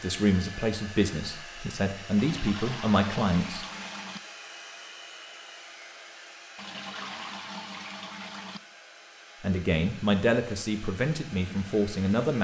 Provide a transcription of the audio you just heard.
This room is a place of business, he said, and these people are my clients. And again, my delicacy prevented me from forcing another